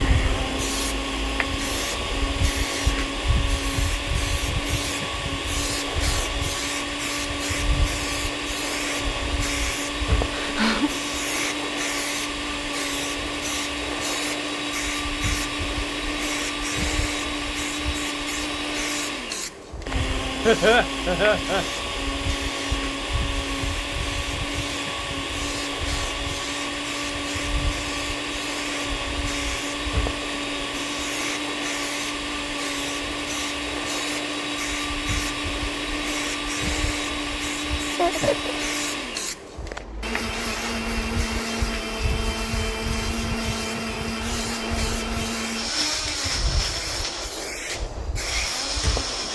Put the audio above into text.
(no speech)